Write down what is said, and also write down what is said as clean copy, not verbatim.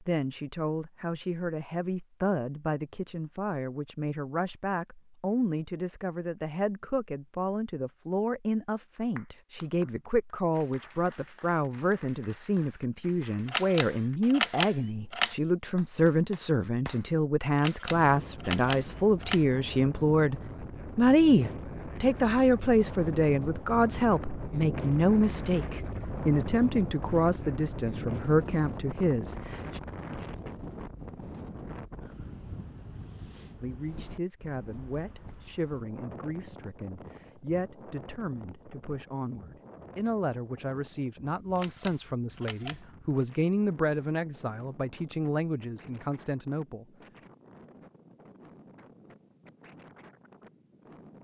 Then she told how she heard a heavy thud by the kitchen fire, which made her rush back, only to discover that the head cook had fallen to the floor in a faint. She gave the quick call which brought the Frau Wirthin to the scene of confusion, where, in mute agony, she looked from servant to servant until, with hands clasped and eyes full of tears, she implored, "Marie, take the higher place for the day, and with God's help, make no mistake." In attempting to cross the distance from her camp to his, we reached his cabin, wet, shivering, and grief-stricken, yet determined to push onward. In a letter which I received not long since from this lady, who was gaining the bread of an exile by teaching languages in Constantinople,